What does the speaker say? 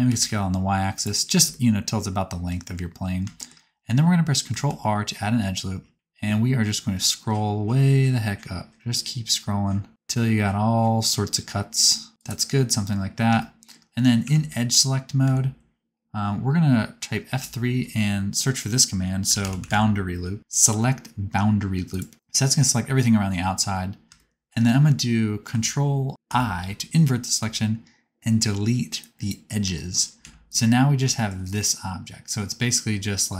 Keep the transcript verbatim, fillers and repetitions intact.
dynamic scale on the y-axis just, you know, tells about the length of your plane. And then we're going to press Control R to add an edge loop. And we are just going to scroll way the heck up. Just keep scrolling till you got all sorts of cuts. That's good, something like that. And then in edge select mode, um, we're going to type F three and search for this command. So boundary loop, select boundary loop. So that's going to select everything around the outside. And then I'm going to do Control I to invert the selection and delete the edges. So now we just have this object. So it's basically just like